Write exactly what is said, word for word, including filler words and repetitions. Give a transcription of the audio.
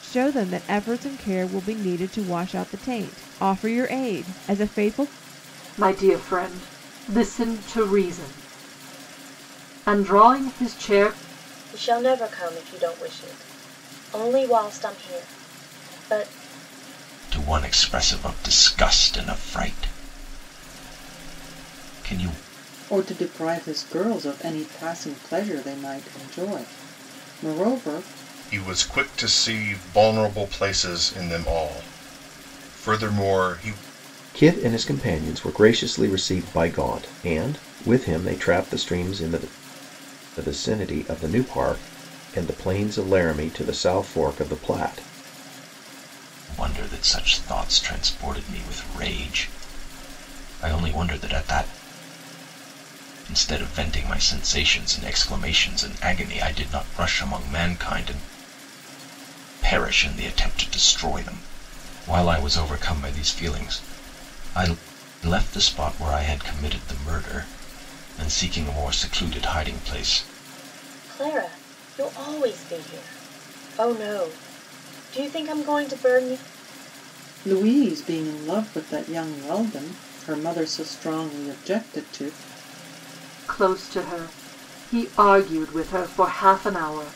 Show them that efforts and care will be needed to wash out the taint. Offer your aid as a faithful... My dear friend, listen to reason. And drawing his chair... You shall never come if you don't wish it. Only whilst I'm here. But... To one expressive of disgust and affright. Can you... Or to deprive his girls of any passing pleasure they might enjoy. Moreover... He was quick to see vulnerable places in them all. Furthermore, he... Kit and his companions were graciously received by Gaunt, and, with him they trapped the streams in the, the vicinity of the new park and the plains of Laramie to the south fork of the Platte. Wonder that such thoughts transported me with rage. I only wonder that at that... Instead of venting my sensations and exclamations in agony, I did not rush among mankind and perish in the attempt to destroy them. While I was overcome by these feelings, I left the spot where I had committed the murder, and seeking a more secluded hiding place. Clara, you'll always be here. Oh no. Do you think I'm going to burn you? Louise, being in love with that young Weldon, her mother so strongly objected to, close to her, he argued with her for half an hour.